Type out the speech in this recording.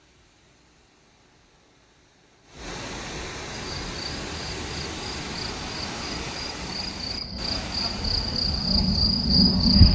(no speech)